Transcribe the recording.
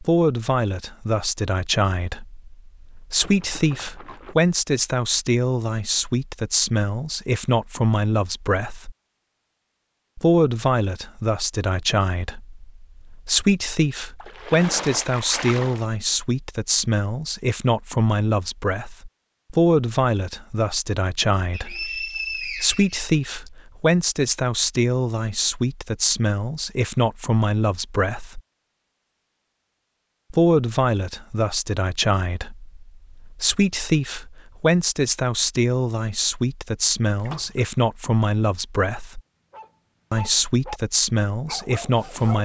Forward violet, thus did I chide. Sweet thief, whence didst thou steal thy sweet that smells, if not from my love's breath? Forward violet, thus did I chide. Sweet thief, whence didst thou steal thy sweet that smells, if not from my love's breath? Forward violet, thus did I chide. Sweet thief, whence didst thou steal thy sweet that smells, if not from my love's breath? Forward violet, thus did I chide. Sweet thief, whence didst thou steal thy sweet that smells, if not from my love's breath? Thy sweet that smells, if not from my